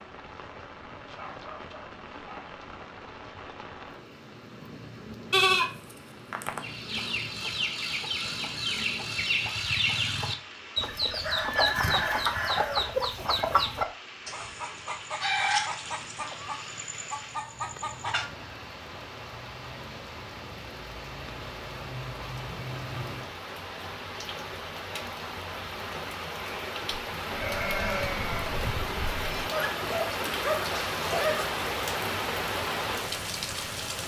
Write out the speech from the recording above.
(no speech)